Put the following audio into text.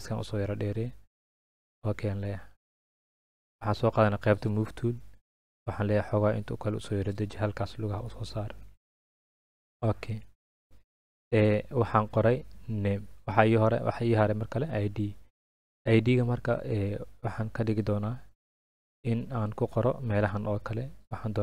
kan usoo yara dheeree okay aan leeyahay waxaan soo qaadanaa qaybta move tool waxaan leeyahay xogaa inta kale usoo yara deji halkaas lugaha usoo saar okay waxaan qoray name waxa ii hore mar kale id ga marka waxaan ka dhigi doonaa in aan ku qoro meelahan oo kale waxaan